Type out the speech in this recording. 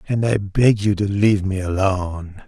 and I beg you to leave me alone.